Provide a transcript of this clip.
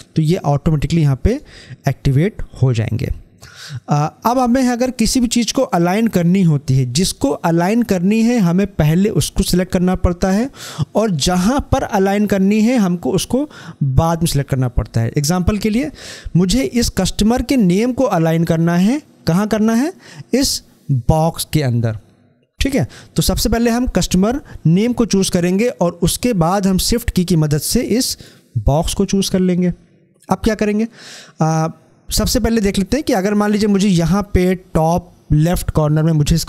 तो ये ऑटोमेटिकली यहाँ पे एक्टिवेट हो जाएंगे। अब हमें अगर किसी भी चीज़ को अलाइन करनी होती है, जिसको अलाइन करनी है हमें पहले उसको सिलेक्ट करना पड़ता है, और जहाँ पर अलाइन करनी है हमको उसको बाद में सिलेक्ट करना पड़ता है। एग्जांपल के लिए मुझे इस कस्टमर के नेम को अलाइन करना है, कहाँ करना है, इस बॉक्स के अंदर, ठीक है। तो सबसे पहले हम कस्टमर नेम को चूज़ करेंगे और उसके बाद हम शिफ्ट की मदद से इस बॉक्स को चूज़ कर लेंगे। अब क्या करेंगे, सबसे पहले देख लेते हैं कि अगर मान लीजिए मुझे यहाँ पे टॉप लेफ़्ट कॉर्नर में मुझे इस